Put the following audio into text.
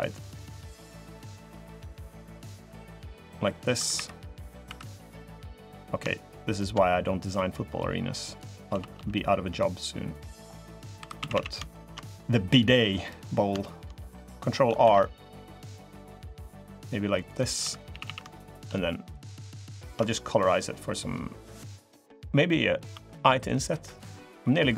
like this. Okay, this is why I don't design football arenas. I'll be out of a job soon. But the bidet bowl, Control R, maybe like this, and then I'll just colorize it for some, maybe a eye inset. I'm nearly